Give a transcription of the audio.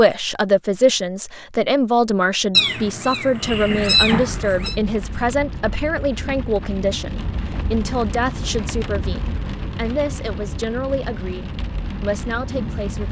wish of the physicians that M. Valdemar should be suffered to remain undisturbed in his present, apparently tranquil condition, until death should supervene, and this, it was generally agreed, must now take place with